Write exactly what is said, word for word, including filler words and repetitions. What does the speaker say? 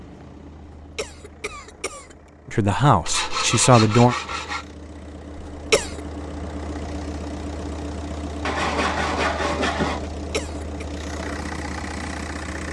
Entered the house. She saw the door.